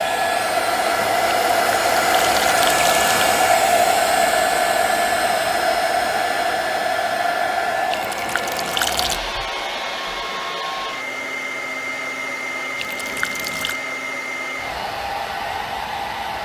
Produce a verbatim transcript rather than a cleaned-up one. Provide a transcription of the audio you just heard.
(no speech)